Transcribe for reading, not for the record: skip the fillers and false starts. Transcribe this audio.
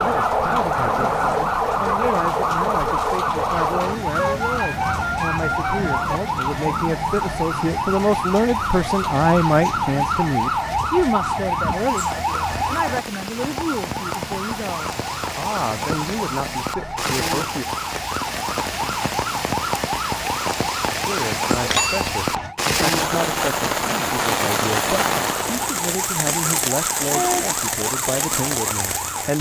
My superior culture would make me a fit associate for the most learned person I might chance to meet. You must go to bed early, my dear, and I recommend a little gruel to you before you go. Ah, then you would not be fit to be associate. Curious, not expected. I was not expecting this idea, but he submitted to having his left leg amputated by the Tin Woodman.